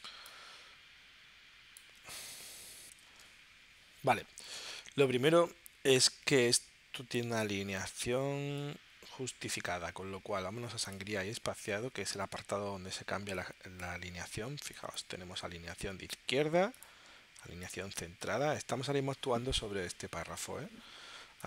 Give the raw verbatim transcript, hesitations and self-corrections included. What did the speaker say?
Vale, lo primero es que esto tiene una alineación justificada, con lo cual vámonos a sangría y espaciado, que es el apartado donde se cambia la, la alineación. Fijaos, tenemos alineación de izquierda, alineación centrada. Estamos ahora mismo actuando sobre este párrafo, ¿eh?